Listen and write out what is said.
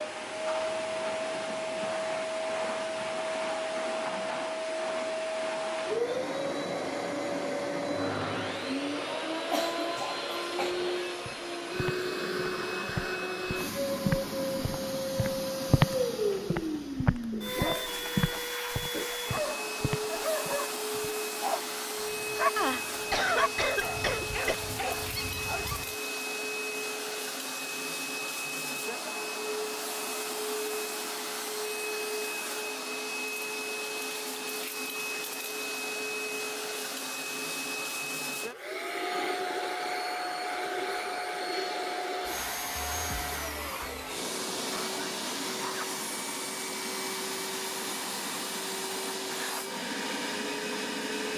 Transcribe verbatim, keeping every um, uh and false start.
(no speech)